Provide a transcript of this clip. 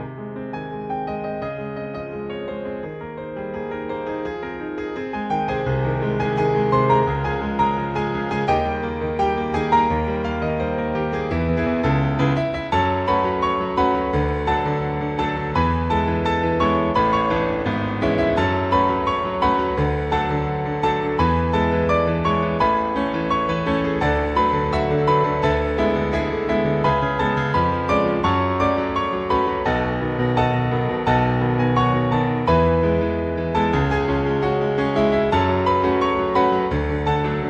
(no speech)